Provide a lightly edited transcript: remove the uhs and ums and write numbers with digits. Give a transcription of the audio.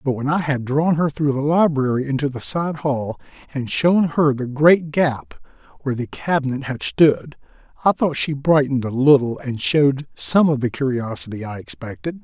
But when I had drawn her through the library into the side hall and shown her the great gap where the cabinet had stood, I thought she brightened a little and showed some of the curiosity I expected.